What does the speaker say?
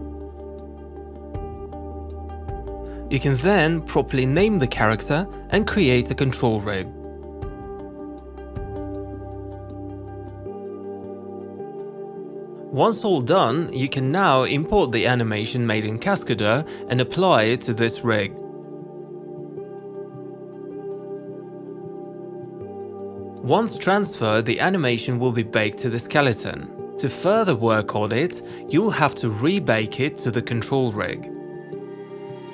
You can then properly name the character and create a control rig. Once all done, you can now import the animation made in Cascadeur and apply it to this rig. Once transferred, the animation will be baked to the skeleton. To further work on it, you'll have to rebake it to the control rig.